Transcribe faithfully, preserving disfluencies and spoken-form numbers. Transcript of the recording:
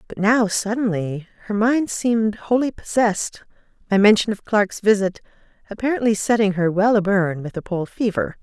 But now, suddenly, her mind seemed wholly possessed, my mention of Clark's visit apparently setting her well a-burn with the pole fever.